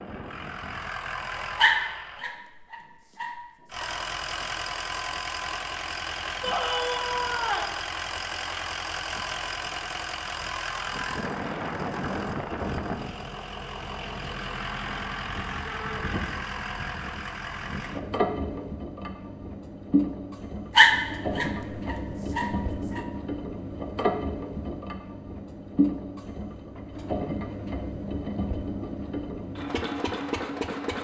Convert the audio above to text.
(no speech)